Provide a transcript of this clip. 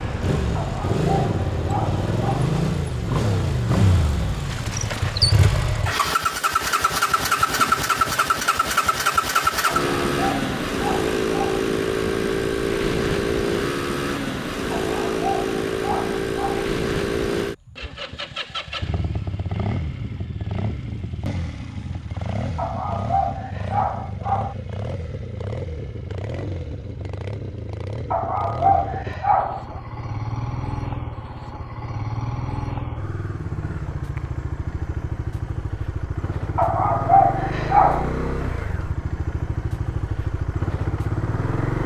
(no speech)